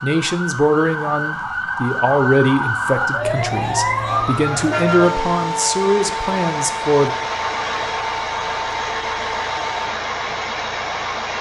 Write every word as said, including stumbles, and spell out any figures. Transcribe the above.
Nations bordering on the already infected countries begin to enter upon serious plans for